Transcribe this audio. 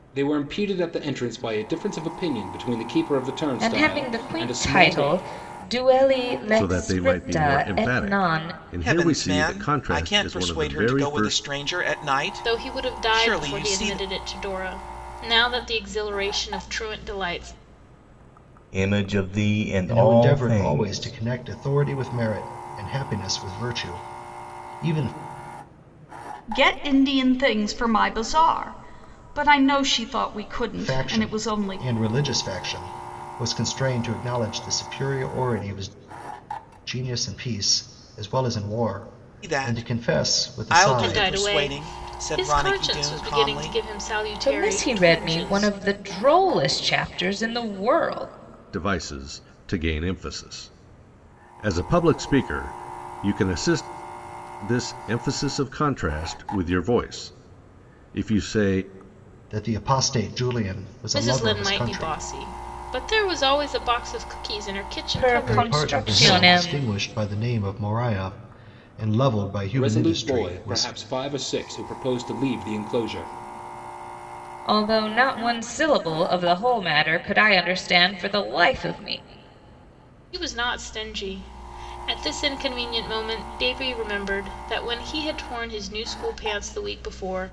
They were impeded at the entrance by a difference of opinion between the keeper of the turnstile and having the quaint title, Duelli Lex Scripta et Non. And here we see the contrast. I can't persuade her to go with a stranger at night. Though he would have died before he admitted it to Dora. Now that the exhilaration of truant delights. Image of thee and all things. And endeavored always to connect authority with merit and happiness with virtue. Even get Indian things for my bazaar. But I know she thought we couldn't, faction, and it was only... and religious faction was constrained to acknowledge the superiority of his genius in peace, as well as in war, and to confess with the sigh... died away. His conscience was beginning to give him salutary... From this he read me one of the drollest chapters in the world. Devices to gain emphasis. As a public speaker, you can assist this emphasis of contrast with your voice. If you say... that the apostate Julian was a lover of his country. Mrs. Lynn might be bossy, but there was always a box of cookies in her kitchen cupboard. Distinguished by the name of Moriah, and leveled by human industry. Boy, perhaps 5 or 6, who proposed to leave the enclosure. Although not one syllable of the whole matter could I understand for the life of me. He was not stingy. At this inconvenient moment, Davy remembered that when he had torn his new school pants the week before,